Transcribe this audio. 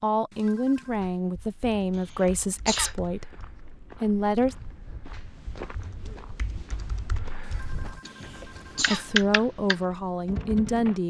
All England rang with the fame of Grace's exploit. In letters, a thorough overhauling in Dundee